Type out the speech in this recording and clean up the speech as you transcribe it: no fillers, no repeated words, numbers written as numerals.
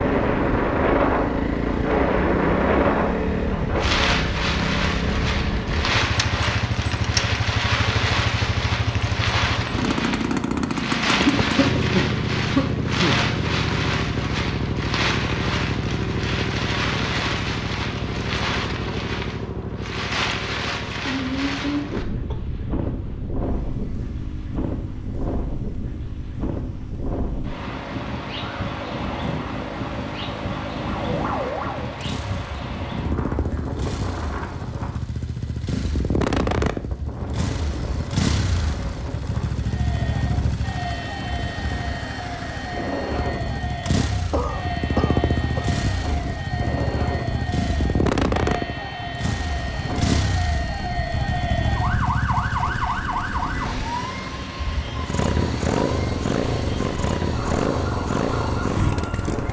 (no speech)